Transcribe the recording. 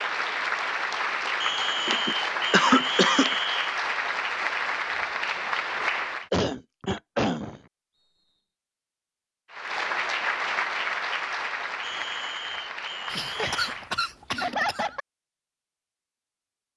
(no speech)